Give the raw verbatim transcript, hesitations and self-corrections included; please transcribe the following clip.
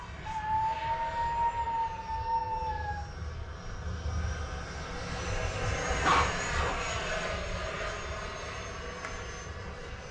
(no speech)